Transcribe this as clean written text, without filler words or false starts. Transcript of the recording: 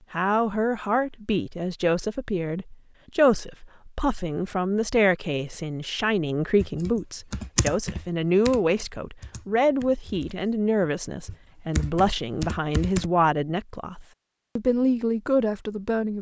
How her heart beat as Joseph appeared. Joseph puffing from the staircase in shining, creaking boots. Joseph in a new waistcoat, red with heat and nervousness, and blushing behind his wadded neckcloth. "You've been legally good after the burning of